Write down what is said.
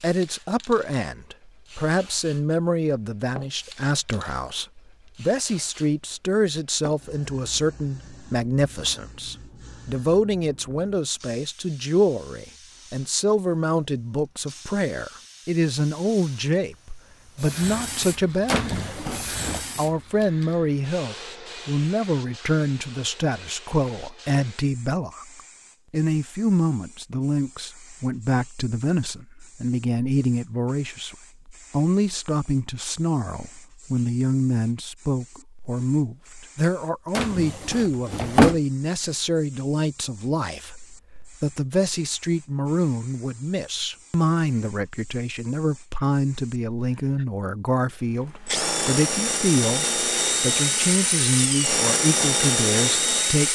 At its upper end, perhaps in memory of the vanished Astor House, Vesey Street stirs itself into a certain magnificence, devoting its window space to jewelry and silver-mounted books of prayer. It is an old jape, but not such a bad one. Our friend Murray Hill will never return to the status quo ante bellum. In a few moments, the lynx went back to the venison and began eating it voraciously, only stopping to snarl when the young man spoke or moved. There are only two of the really necessary delights of life that the Vesey Street maroon would miss. Mind the reputation, never pine to be a Lincoln or a Garfield, but if you feel that your chances in youth are equal to theirs, take